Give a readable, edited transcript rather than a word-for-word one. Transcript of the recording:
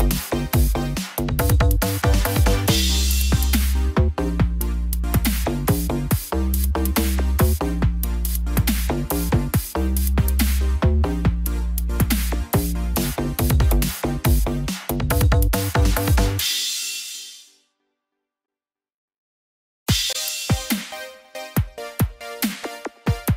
(no speech)